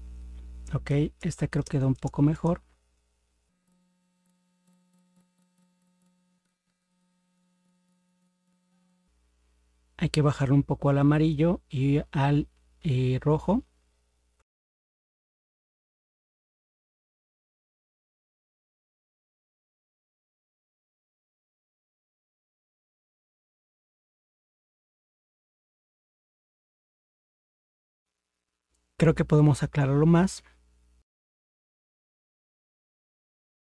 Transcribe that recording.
Ok, esta creo que quedó un poco mejor. Hay que bajarle un poco al amarillo y al rojo. Creo que podemos aclararlo más.